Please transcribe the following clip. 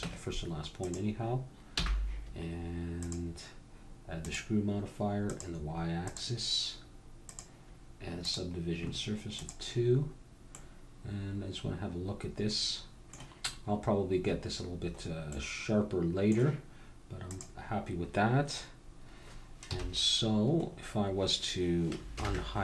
first and last point anyhow, and add the screw modifier and the y-axis, add a subdivision surface of 2, and I just want to have a look at this. I'll probably get this a little bit sharper later, but I'm happy with that. And so if I was to unhide